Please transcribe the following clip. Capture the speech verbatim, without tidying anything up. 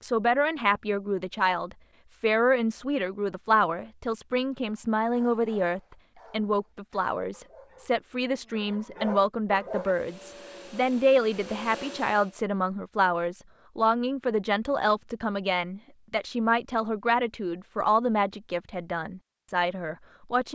So better and happier grew the child, fairer and sweeter grew the flower, till spring came smiling over the earth, and woke the flowers, set free the streams, and welcomed back the birds. Then daily did the happy child sit among her flowers, longing for the gentle elf to come again, that she might tell her gratitude for all the magic gift had done. Beside her, watching